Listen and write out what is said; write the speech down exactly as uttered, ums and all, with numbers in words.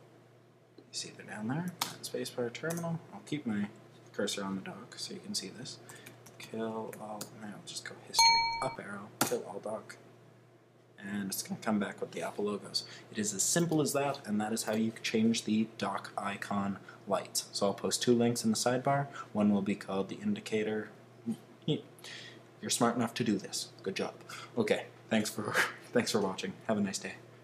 You see they're down there. Spacebar terminal. I'll keep my cursor on the dock so you can see this. Kill all. Now I'll just go history. Up arrow. Kill all dock. And it's going to come back with the Apple logos. It is as simple as that, and that is how you change the dock icon light. So I'll post two links in the sidebar. One will be called the indicator. You're smart enough to do this. Good job. Okay, thanks for thanks for watching. Have a nice day.